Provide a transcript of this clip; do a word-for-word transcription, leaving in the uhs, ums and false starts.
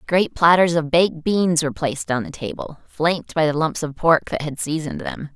Great platters of baked beans were placed on the table, flanked by the lumps of pork that had seasoned them.